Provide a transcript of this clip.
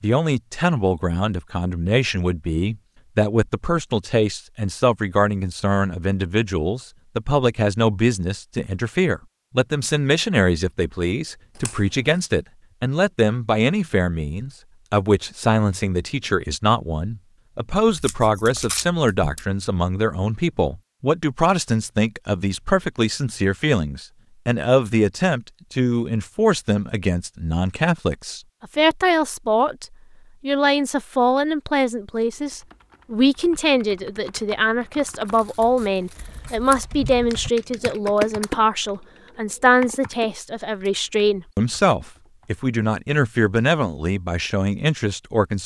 The only tenable ground of condemnation would be that with the personal tastes and self-regarding concern of individuals, the public has no business to interfere. Let them send missionaries, if they please, to preach against it, and let them, by any fair means, of which silencing the teacher is not one, oppose the progress of similar doctrines among their own people. What do Protestants think of these perfectly sincere feelings, and of the attempt to enforce them against non-Catholics? A fertile spot, your lines have fallen in pleasant places. We contended that to the anarchist above all men, it must be demonstrated that law is impartial and stands the test of every strain. Himself, if we do not interfere benevolently by showing interest or concern